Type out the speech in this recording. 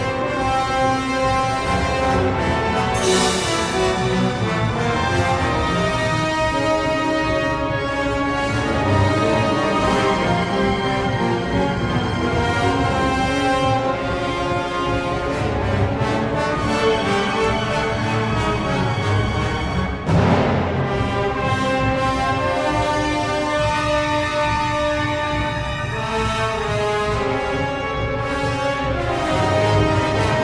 (no speech)